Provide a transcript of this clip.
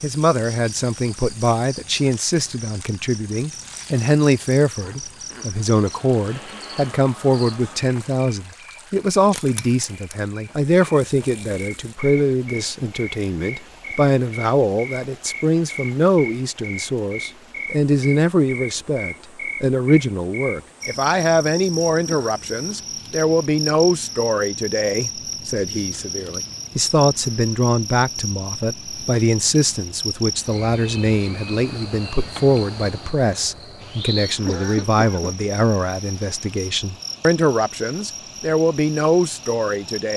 His mother had something put by that she insisted on contributing, and Henley Fairford, of his own accord, had come forward with 10,000. It was awfully decent of Henley. I therefore think it better to prelude this entertainment by an avowal that it springs from no Eastern source, and is in every respect an original work. "If I have any more interruptions, there will be no story today," said he severely. His thoughts had been drawn back to Moffat by the insistence with which the latter's name had lately been put forward by the press in connection with the revival of the Ararat investigation. "Interruptions, there will be no story today."